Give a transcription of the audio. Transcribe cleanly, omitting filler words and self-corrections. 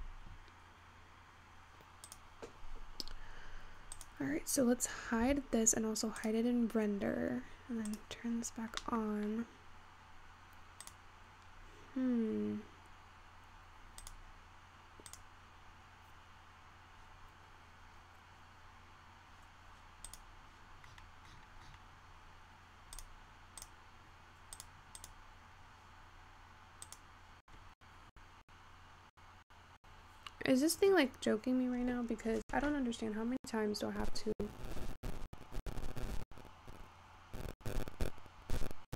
Alright, so let's hide this and also hide it in render, and then turn this back on. Is this thing like joking me right now? Because I don't understand, how many times do I have to